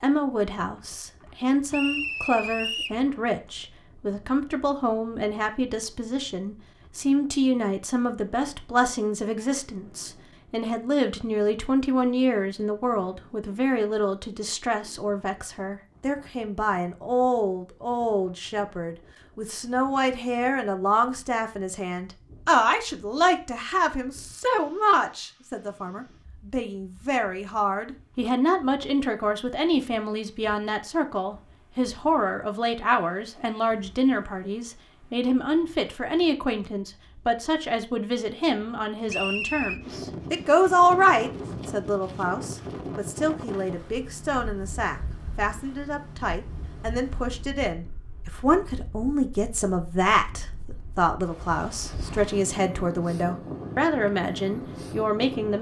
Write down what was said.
Emma Woodhouse, handsome, clever, and rich, with a comfortable home and happy disposition, seemed to unite some of the best blessings of existence, and had lived nearly 21 years in the world with very little to distress or vex her. There came by an old shepherd, with snow-white hair and a long staff in his hand. "I should like to have him so much," said the farmer, begging very hard. He had not much intercourse with any families beyond that circle. His horror of late hours and large dinner parties made him unfit for any acquaintance but such as would visit him on his own terms. "It goes all right," said Little Klaus, but still he laid a big stone in the sack, fastened it up tight, and then pushed it in. "If one could only get some of that," thought Little Klaus, stretching his head toward the window. "Rather imagine you're making the